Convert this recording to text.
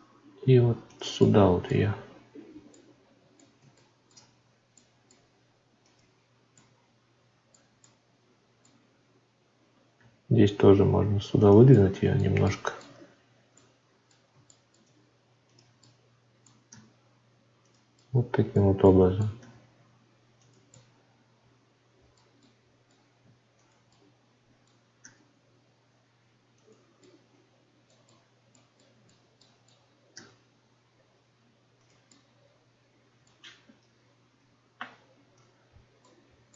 И вот сюда вот ее. Здесь тоже можно сюда выдвинуть ее немножко. Вот таким вот образом.